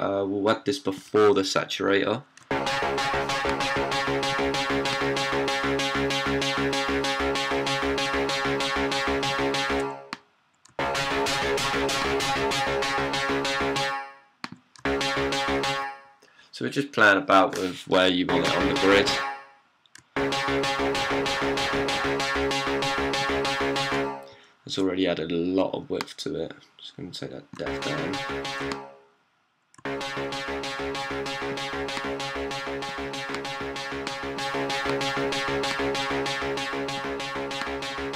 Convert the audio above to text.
we'll add this before the saturator. So we're just playing about with where you want it on the grid. It's already added a lot of width to it. Just going to take that depth down.